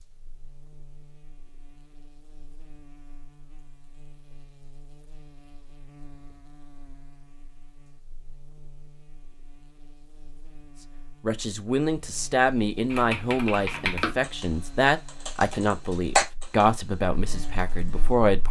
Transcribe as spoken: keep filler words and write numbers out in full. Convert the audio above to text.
Wretches willing to stab me in my home life and affections, that I cannot believe. Gossip about Missus Packard before I had